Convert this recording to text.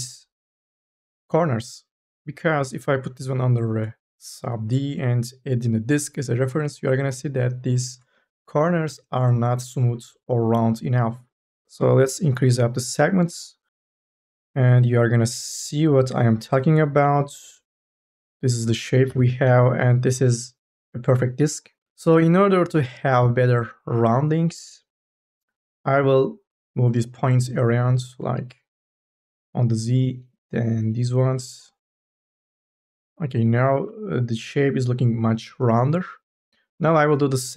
corners. Because if I put this one under sub D and add in a disk as a reference, you are gonna see that these corners are not smooth or round enough. So let's increase up the segments and you are gonna see what I am talking about. This is the shape we have and this is a perfect disk. So in order to have better roundings, I will move these points around like on the Z, then these ones. Okay, now the shape is looking much rounder. Now I will do the